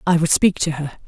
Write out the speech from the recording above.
I would speak to her.